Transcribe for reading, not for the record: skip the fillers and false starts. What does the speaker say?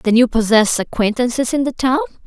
Then you possess acquaintances in the town?